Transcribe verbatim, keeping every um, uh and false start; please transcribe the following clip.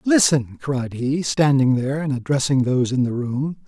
"Listen," cried he, standing there and addressing those in the room.